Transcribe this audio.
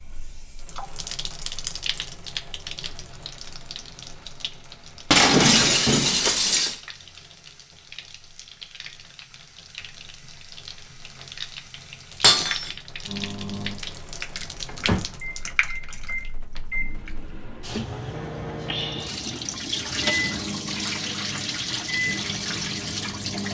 (no speech)